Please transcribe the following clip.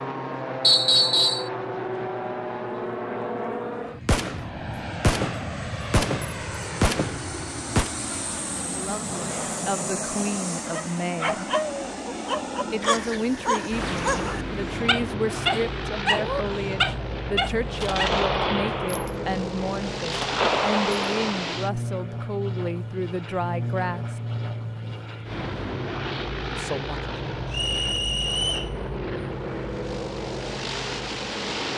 Of the Queen of May. It was a wintry evening. The trees were stripped of their foliage, the churchyard looked naked and mournful, and the wind rustled coldly through the dry grass. So much.